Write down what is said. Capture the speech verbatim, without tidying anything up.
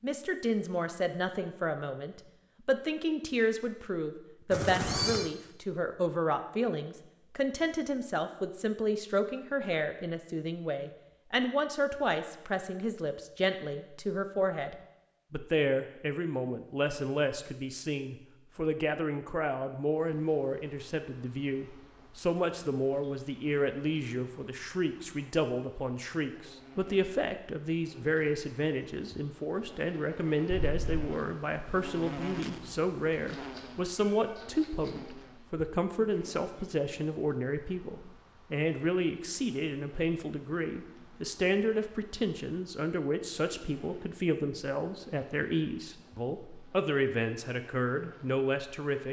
Mister Dinsmore said nothing for a moment, but thinking tears would prove the best relief to her overwrought feelings, contented himself with simply stroking her hair in a soothing way, and once or twice pressing his lips gently to her forehead. But there, every moment, less and less could be seen, for the gathering crowd more and more intercepted the view. So much the more was the ear at leisure, for the shrieks redoubled upon shrieks. But the effect of these various advantages, enforced and recommended as they were by a personal beauty so rare, was somewhat too potent for the comfort and self-possession of ordinary people, and really exceeded in a painful degree the standard of pretensions under which such people could feel themselves at their ease. Other events had occurred, no less terrific